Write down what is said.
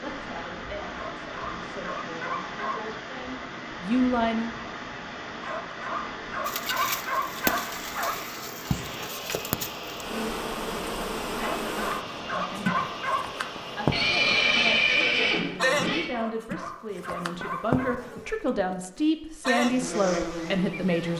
U-line. Rebounded briskly again into the bunker, trickled down the steep, sandy slope, and hit the Major's